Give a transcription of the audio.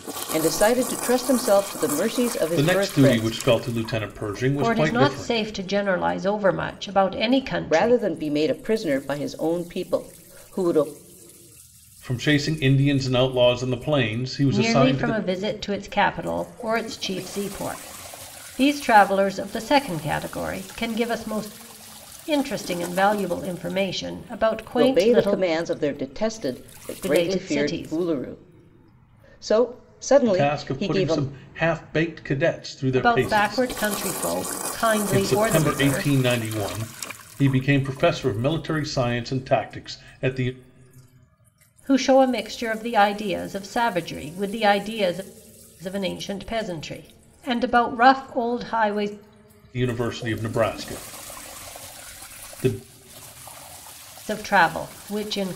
and decided to trust himself to the mercies of his birth. The next duty which fell to Lieutenant Pershing was quite different. For it is not safe to generalize overmuch about any country. Rather than be made a prisoner by his own people, who would... From chasing Indians and outlaws in the plains, he was assigned from a visit to its capital or its chief seaport. These travelers of the second category can give us most interesting and valuable information about quaint little the commands of their detested but greatly feared Uluru. So suddenly he gave some half-baked cadets through their paces. Backward country folk, kindly in September 1891, he became professor of military science and tactics at the who show a mixture of the ideas of savagery with the ideas of an ancient peasantry, and about rough old highways. The University of Nebraska. Of travel, which in